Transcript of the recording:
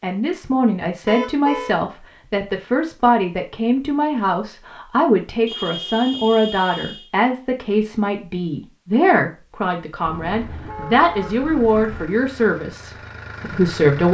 And this morning I said to myself that the first body that came to my house I would take for a son or a daughter, as the case might be." "There!" cried the comrade, "that is your reward for your service." "Who served a